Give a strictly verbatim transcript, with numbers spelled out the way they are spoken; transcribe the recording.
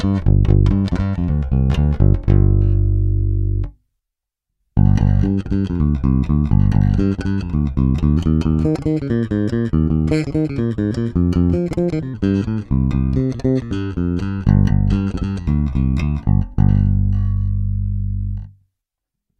(no speech)